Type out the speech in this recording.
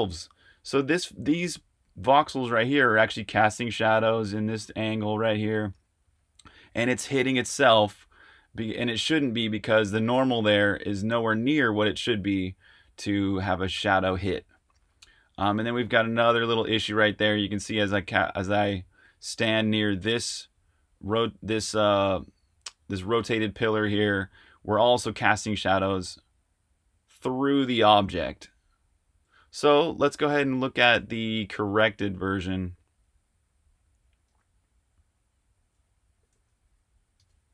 So these voxels right here are actually casting shadows in this angle right here, and it's hitting itself, and it shouldn't be, because the normal there is nowhere near what it should be to have a shadow hit. And then we've got another little issue right there. You can see as I stand near this rotated pillar here, we're also casting shadows through the object. So let's go ahead and look at the corrected version.